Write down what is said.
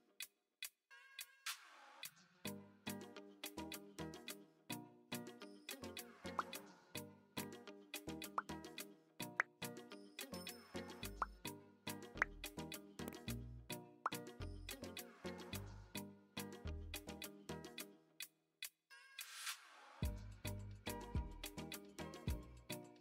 (no speech)